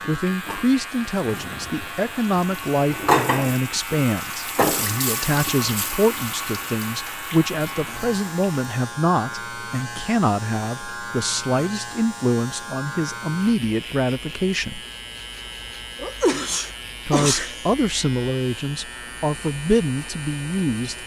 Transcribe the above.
With increased intelligence, the economic life of man expands, and he attaches importance to things which at the present moment have not and cannot have the slightest influence on his immediate gratification. Thus, other similar agents are forbidden to be used